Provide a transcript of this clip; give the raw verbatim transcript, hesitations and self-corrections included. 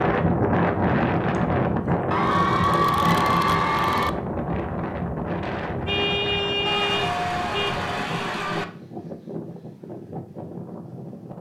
(no speech)